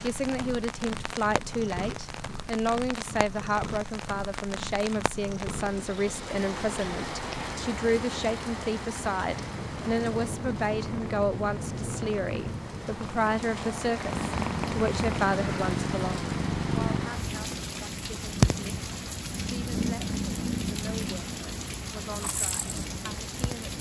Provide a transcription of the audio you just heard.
Guessing that he would attempt flight too late, and longing to save the heartbroken father from the shame of seeing his son's arrest and imprisonment, she drew the shaken thief aside, and in a whisper bade him go at once to Sleary, the proprietor of the circus, to which her father had once belonged. While Aunt Alice was upsetting his neck, Stephen Blackwood, the mill workman, was on trial, after he and